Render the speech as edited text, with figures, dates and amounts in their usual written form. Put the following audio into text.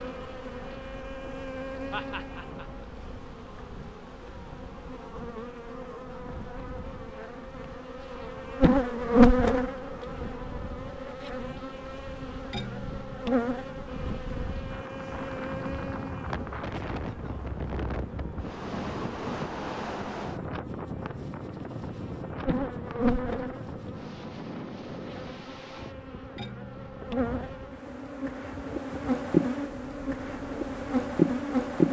(no speech)